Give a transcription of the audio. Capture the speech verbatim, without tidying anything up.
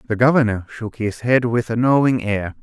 The governor shook his head with a knowing air.